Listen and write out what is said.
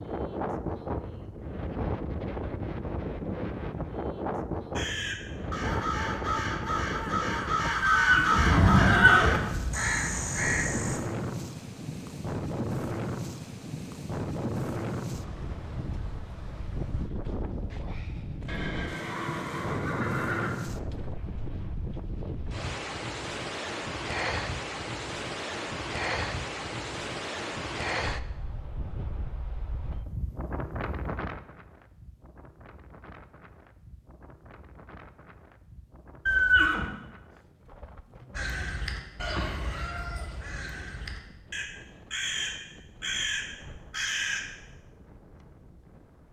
(no speech)